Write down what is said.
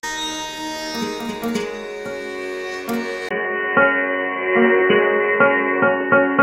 (no speech)